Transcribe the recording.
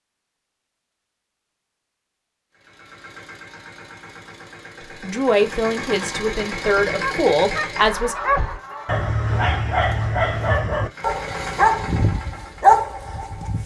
Joy filling kids to within third of full, as was...